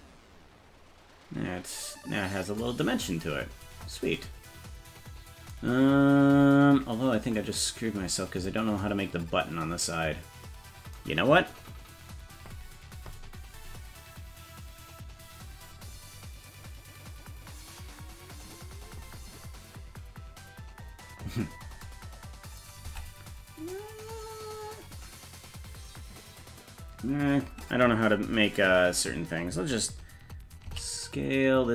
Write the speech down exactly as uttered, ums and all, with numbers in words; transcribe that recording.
Now, it's, now it has a little dimension to it. Sweet. Um, although I think I just screwed myself because I don't know how to make the button on the side. You know what? eh, I don't know how to make uh, certain things. Let's just scale this.